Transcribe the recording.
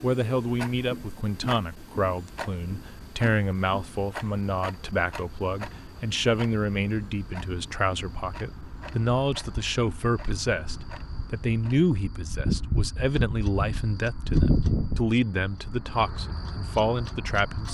"Where the hell do we meet up with Quintana?" growled Clune, tearing a mouthful from a gnawed tobacco plug and shoving the remainder deep into his trouser pocket. The knowledge that the chauffeur possessed, that they knew he possessed, was evidently life and death to them, to lead them to the toxin and fall into the trap himself.